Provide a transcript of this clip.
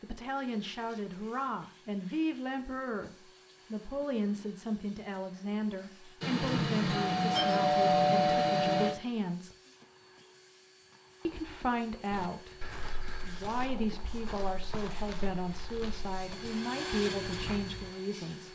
The battalion shouted "Hurrah!" and "Vive l'Empereur!" Napoleon said something to Alexander, and both Emperors dismounted and took each other's hands. We can find out why these people are so hell-bent on suicide. We might be able to change the reasons.